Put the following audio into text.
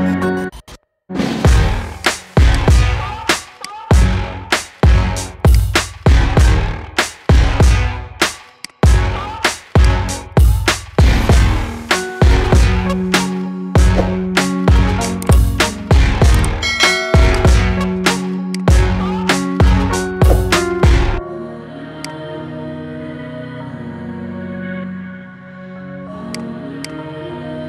(no speech)